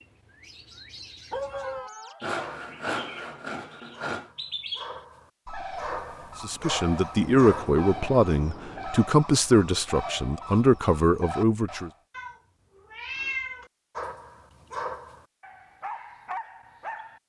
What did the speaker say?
Suspicion that the Iroquois were plotting to compass their destruction under cover of overtures.